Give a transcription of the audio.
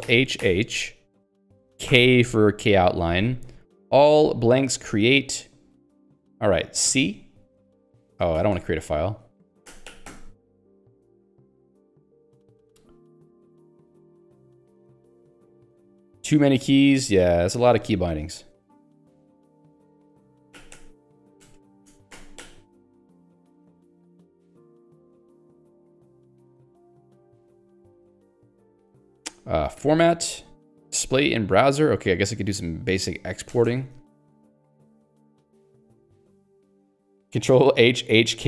HH, K for K outline, all blanks create. All right, C. Oh, I don't want to create a file. Too many keys. Yeah, that's a lot of key bindings. Format, display in browser. Okay, I guess I could do some basic exporting. Control H,